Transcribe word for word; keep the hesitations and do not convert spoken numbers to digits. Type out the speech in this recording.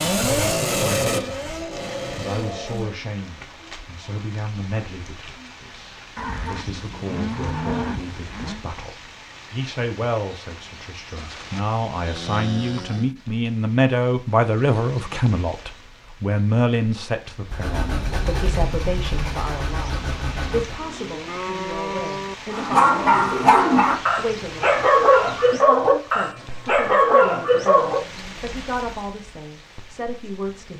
But I was sore ashamed, and so began the medley between us. This is the cause wherefore we did this battle. Ye say well, said Sir Tristram. Now I assign you to meet me in the meadow by the river of Camelot, where Merlin set the peril. But his approbation for our life. It's possible you know where, in the house. Wait a minute. He called him Kurt, because he was putting the door, but he got up all the same, said a few words to him.